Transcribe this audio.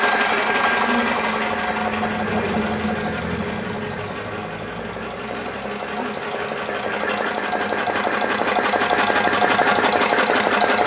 (no speech)